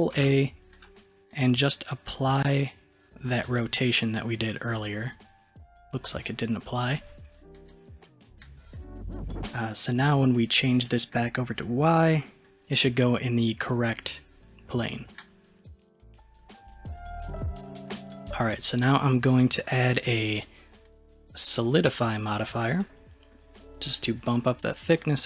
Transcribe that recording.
A and just apply that rotation that we did earlier. Looks like it didn't apply. So now when we change this back over to Y, it should go in the correct plane. Alright, so now I'm going to add a solidify modifier just to bump up the thickness